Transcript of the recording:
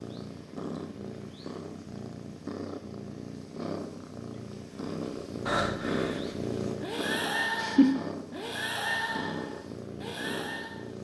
(no speech)